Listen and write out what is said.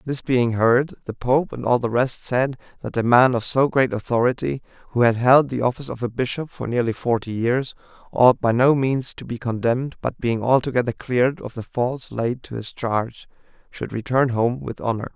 This being heard, the Pope and all the rest said that a man of so great authority, who had held the office of a bishop for nearly 40 years, ought by no means to be condemned, but being altogether cleared of the faults laid to his charge, should return home with honor.